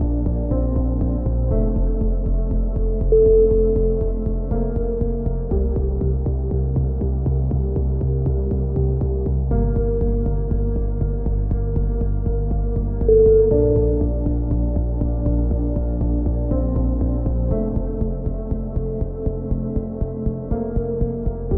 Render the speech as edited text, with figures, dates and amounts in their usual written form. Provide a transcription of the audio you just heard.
(no speech)